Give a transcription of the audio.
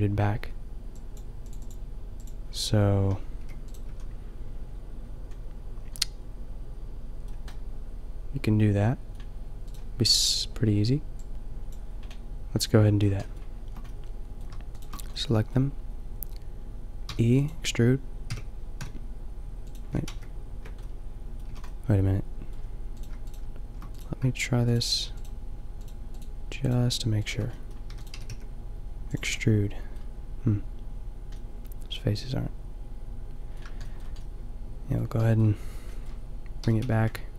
back. So you can do that. It's pretty easy. Let's go ahead and do that. Select them. E, extrude. Wait a minute. Let me try this just to make sure. Extrude. Those faces aren't. Yeah, we'll go ahead and bring it back.